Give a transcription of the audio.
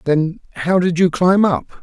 Then how did you climb up?